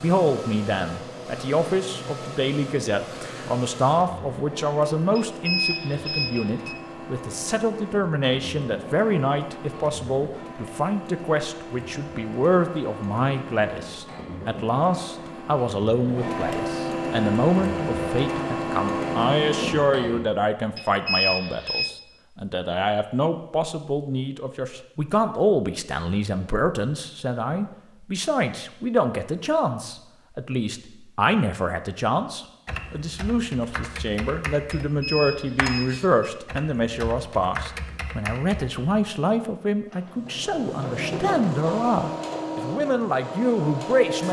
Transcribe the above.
Behold me then, at the office of the Daily Gazette, on the staff of which I was a most insignificant unit, with the settled determination that very night, if possible, to find the quest which should be worthy of my Gladys. At last I was alone with Gladys, and the moment of fate had come. I assure you that I can fight my own battles, and that I have no possible need of yours. We can't all be Stanleys and Burtons, said I. Besides, we don't get the chance. At least, I never had the chance. A dissolution of this chamber led to the majority being reversed, and the measure was passed. When I read his wife's life of him, I could so understand her. It's women like you who brace men.